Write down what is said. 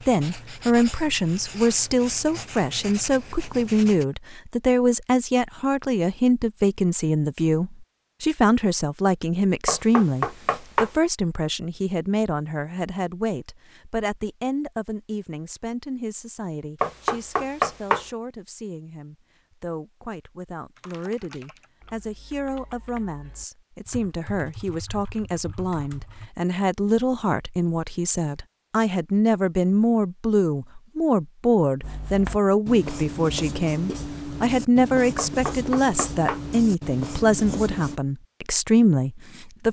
Then her impressions were still so fresh and so quickly renewed that there was as yet hardly a hint of vacancy in the view. She found herself liking him extremely. The first impression he had made on her had had weight, but at the end of an evening spent in his society she scarce fell short of seeing him, though quite without luridity, as a hero of romance. It seemed to her he was talking as a blind, and had little heart in what he said. I had never been more blue, more bored, than for a week before she came. I had never expected less that anything pleasant would happen. Extremely. The